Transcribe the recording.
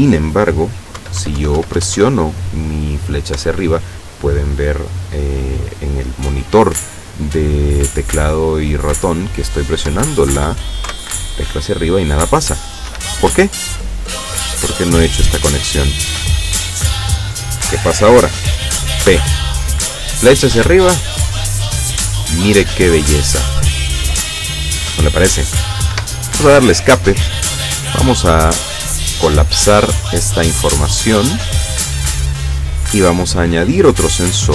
Sin embargo, si yo presiono mi flecha hacia arriba, pueden ver en el monitor de teclado y ratón que estoy presionando la tecla hacia arriba y nada pasa. ¿Por qué? Porque no he hecho esta conexión. ¿Qué pasa ahora? P, flecha hacia arriba. Mire qué belleza, ¿no le parece? Vamos a darle escape. Vamos a colapsar esta información y vamos a añadir otro sensor.